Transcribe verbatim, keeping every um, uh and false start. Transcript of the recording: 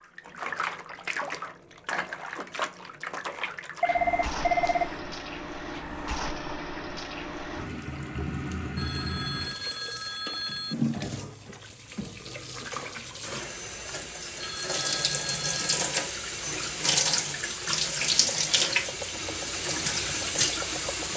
(no speech)